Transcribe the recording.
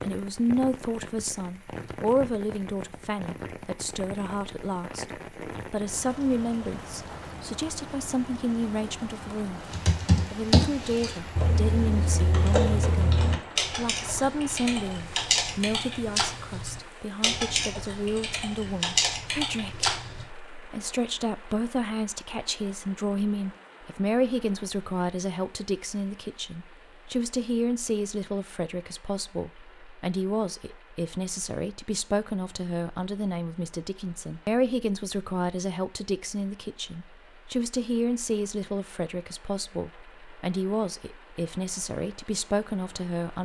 and it was no thought of her son, or of her living daughter Fanny, that stirred her heart at last, but a sudden remembrance, suggested by something in the arrangement of the room, of a little daughter dead in infancy long years ago. Like a sudden sunbeam, melted the icy crust, behind which there was a real tender woman. "Frederick!" and stretched out both her hands to catch his and draw him in. If Mary Higgins was required as a help to Dixon in the kitchen, she was to hear and see as little of Frederick as possible, and he was, if necessary, to be spoken of to her under the name of Mr. Dickinson. Mary Higgins was required as a help to Dixon in the kitchen. She was to hear and see as little of Frederick as possible, and he was, if necessary, to be spoken of to her